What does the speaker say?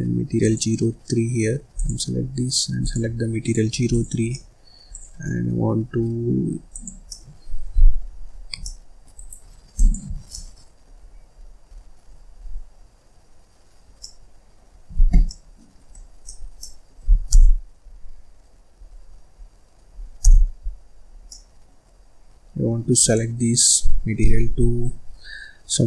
and material 03 here. Select this and select the material 03, and I want to select this material to